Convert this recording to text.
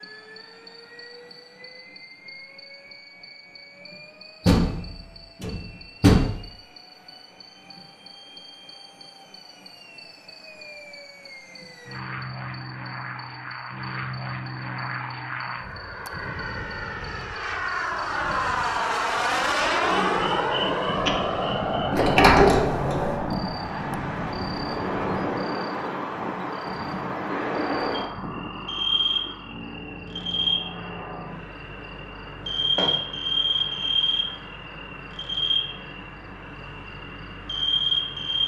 (no speech)